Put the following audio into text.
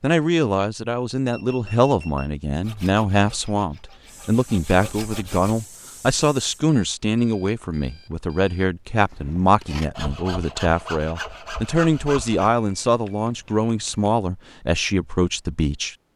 Then I realized that I was in that little hell of mine again, now half swamped, and looking back over the gunwale, I saw the schooner standing away from me, with the red-haired captain mocking at me over the taffrail, and turning towards the island saw the launch growing smaller as she approached the beach.